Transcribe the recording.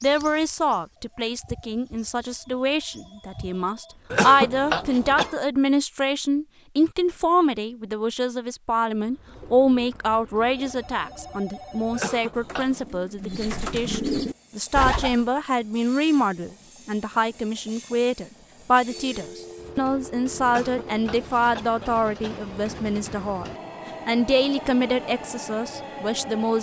They were resolved to place the king in such a situation that he must either conduct the administration in conformity with the wishes of his Parliament, or make outrageous attacks on the most sacred principles of the constitution. The Star Chamber had been remodelled, and the High Commission created by the Tudors. Criminals insulted and defied the authority of Westminster Hall, and daily committed excesses which the most